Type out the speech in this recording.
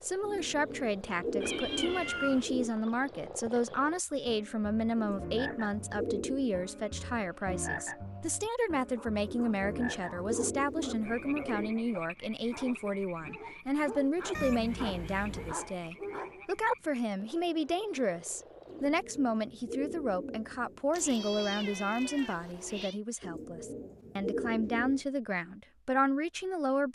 Similar sharp trade tactics put too much green cheese on the market, so those honestly aged from a minimum of 8 months up to 2 years fetched higher prices. The standard method for making American cheddar was established in Herkimer County, New York in 1841 and has been rigidly maintained down to this day. Look out for him, he may be dangerous. The next moment he threw the rope and caught poor Zingle around his arms and body so that he was helpless, and to climb down to the ground. But on reaching the lower